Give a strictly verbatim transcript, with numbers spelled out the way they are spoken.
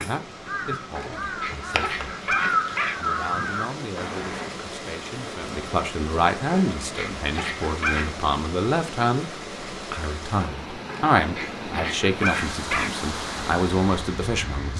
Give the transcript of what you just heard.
That is all I said. And lounging on the edge of the station, firmly clutched in the right hand and Stonehenge supported in the palm of the left hand, I retired. Time I had shaken off Missus Thompson. I was almost at the fishmonger's.